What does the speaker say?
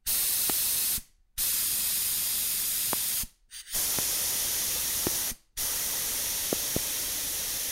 (no speech)